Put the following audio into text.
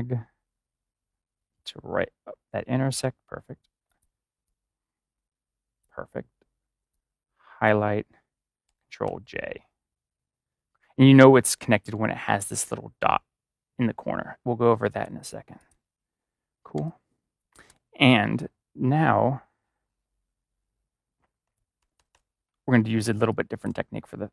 to right up that intersect. Perfect. Perfect. Highlight, Control J. And you know it's connected when it has this little dot in the corner. We'll go over that in a second. Cool. And now we're going to use a little bit different technique for the